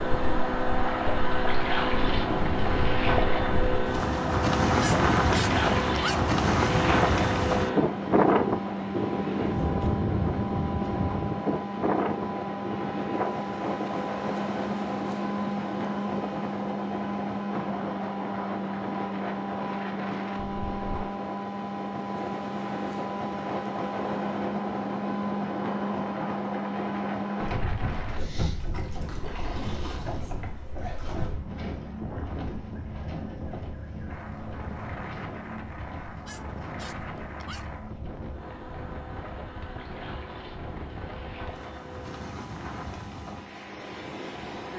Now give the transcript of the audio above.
(no speech)